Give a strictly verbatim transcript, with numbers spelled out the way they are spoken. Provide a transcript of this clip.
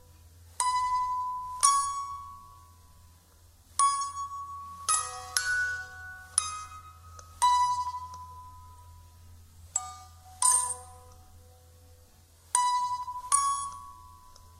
(no speech)